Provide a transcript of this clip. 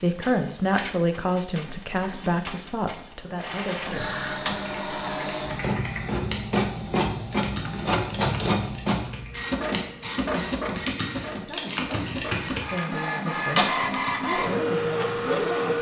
The occurrence naturally caused him to cast back his thoughts to that other current.